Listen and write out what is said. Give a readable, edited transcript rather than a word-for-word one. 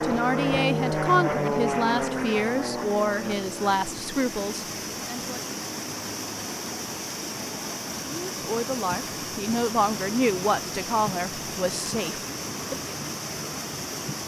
Thénardier had conquered his last fears, or his last scruples, or the lark, he no longer knew what to call her, was safe.